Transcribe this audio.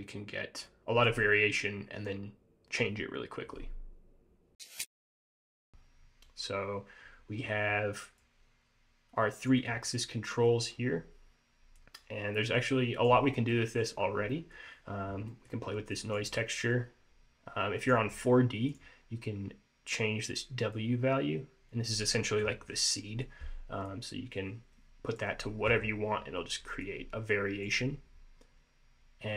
you can get a lot of variation and then change it really quickly. So we have our 3-axis controls here, and there's actually a lot we can do with this already. We can play with this noise texture. If you're on 4D, you can change this W value, and this is essentially like the seed. So you can put that to whatever you want, and it'll just create a variation.